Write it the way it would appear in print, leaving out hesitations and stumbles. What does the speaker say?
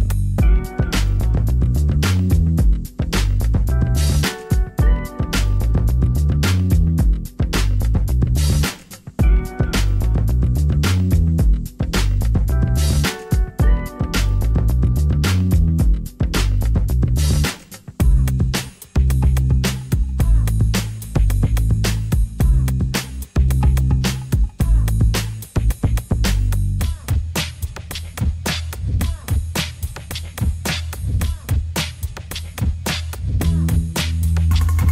(no speech)